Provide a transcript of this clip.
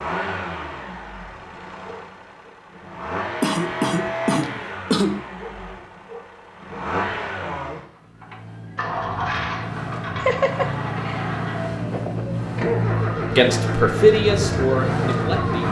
Against perfidious or neglecting